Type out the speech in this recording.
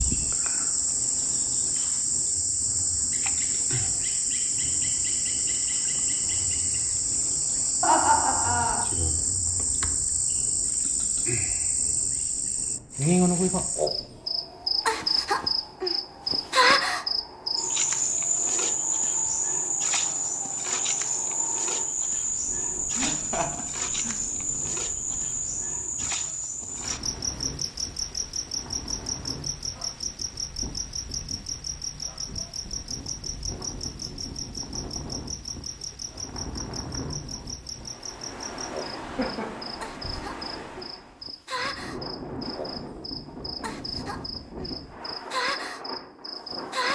Ngingon ako ikaw.